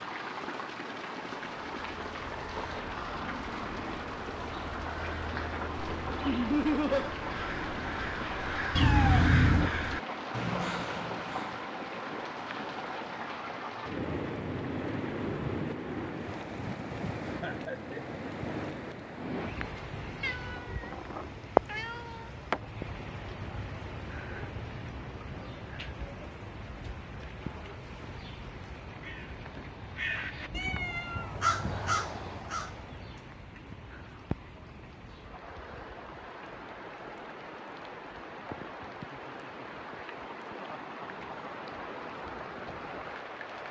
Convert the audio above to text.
(no speech)